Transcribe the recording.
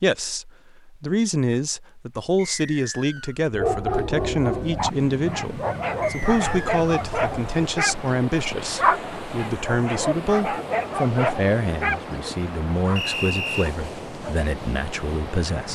Yes. The reason is that the whole city is leagued together for the protection of each individual. Suppose we call it the contentious or ambitious. Would the term be suitable? From her fair hands received a more exquisite flavor than it naturally possessed.